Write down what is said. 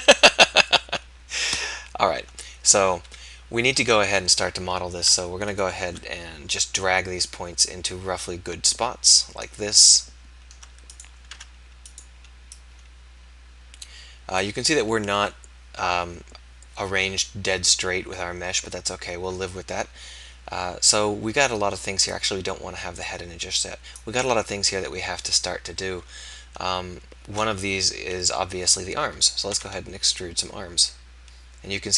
All right, so we need to go ahead and start to model this, so we're going to go ahead and just drag these points into roughly good spots like this. You can see that we're not arranged dead straight with our mesh, but that's okay, we'll live with that. So we got a lot of things here. Actually, we don't want to have the head and intercept. We got a lot of things here that we have to start to do. One of these is obviously the arms, so let's go ahead and extrude some arms. And you can